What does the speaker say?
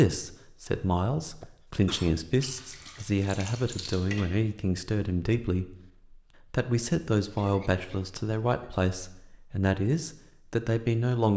"This," said Myles, clinching his fists, as he had a habit of doing when anything stirred him deeply, "that we set those vile bachelors to their right place, and that is, that they be no longer